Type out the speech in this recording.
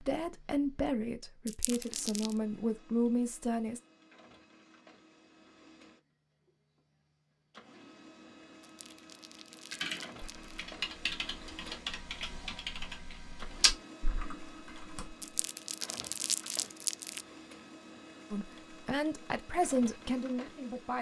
"Dead and buried," repeated Sir Norman with gloomy sternness. And at present can do nothing but buy